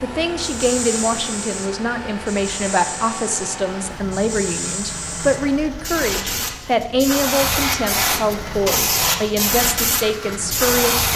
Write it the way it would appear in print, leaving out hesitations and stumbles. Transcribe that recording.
The thing she gained in Washington was not information about office systems and labor unions, but renewed courage, that amiable contempt held poise, laying just a stake in spurious